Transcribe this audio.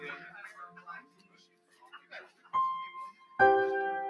(no speech)